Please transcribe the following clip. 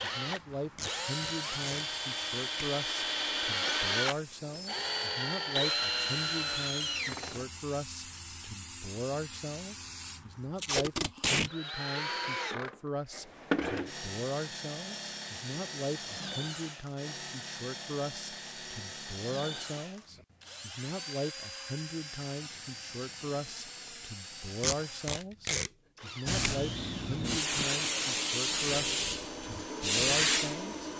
Is not life 100 times too short for us to bore ourselves? Is not life 100 times too short for us to bore ourselves? Is not life 100 times too short for us to bore ourselves? Is not life 100 times too short for us to bore ourselves? Is not life 100 times too short for us to bore ourselves? Is not life 100 times too short for us to bore ourselves?